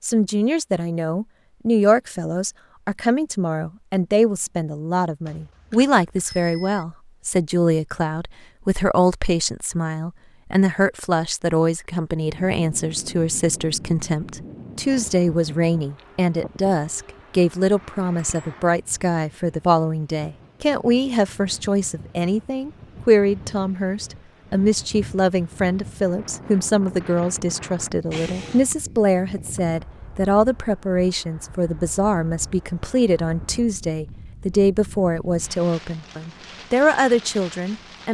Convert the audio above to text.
Some juniors that I know, New York fellows, are coming tomorrow, and they will spend a lot of money." "We like this very well," said Julia Cloud, with her old patient smile and the hurt flush that always accompanied her answers to her sister's contempt. Tuesday was rainy, and at dusk gave little promise of a bright sky for the following day. "Can't we have first choice of anything?" queried Tom Hurst, a mischief-loving friend of Philip's, whom some of the girls distrusted a little. Mrs. Blair had said that all the preparations for the bazaar must be completed on Tuesday, the day before it was to open. "There are other children, and